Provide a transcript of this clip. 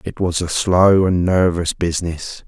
It was a slow and nervous business.